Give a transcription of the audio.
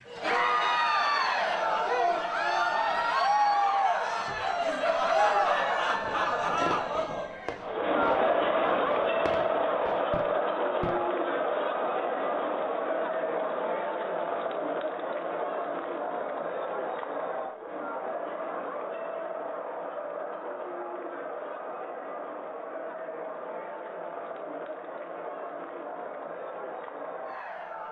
(no speech)